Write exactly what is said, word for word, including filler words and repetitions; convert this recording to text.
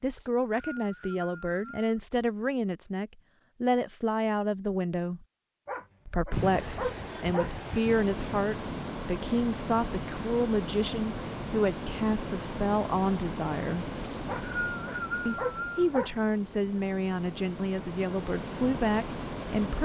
This girl recognized the yellow bird, and instead of wringing its neck, let it fly out of the window. Perplexed, and with fear in his heart, the king sought the cruel magician who had cast the spell on Desire. "He returned," said Marianna gently, as the yellow bird flew back and